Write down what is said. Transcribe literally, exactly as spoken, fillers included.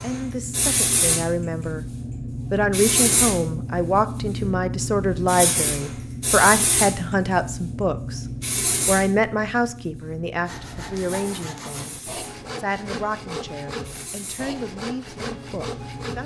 And the second thing I remember, that on reaching home, I walked into my disordered library, for I had to hunt out some books, where I met my housekeeper in the act of rearranging things, sat in a rocking chair, and turned the leaves of the book.